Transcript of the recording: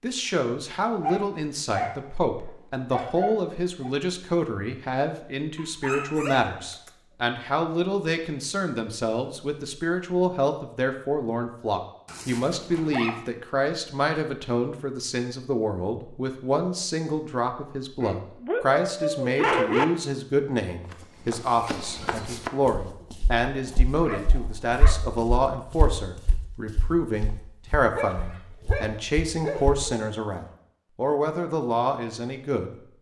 This shows how little insight the Pope and the whole of his religious coterie have into spiritual matters, and how little they concern themselves with the spiritual health of their forlorn flock. You must believe that Christ might have atoned for the sins of the world with one single drop of his blood. Christ is made to use his good name, his office, and his glory, and is demoted to the status of a law enforcer, reproving, terrifying, and chasing poor sinners around. Or whether the law is any good,